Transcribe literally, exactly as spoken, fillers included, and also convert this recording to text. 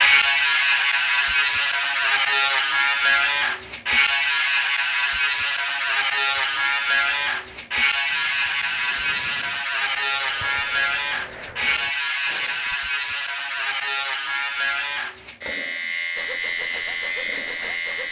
(no speech)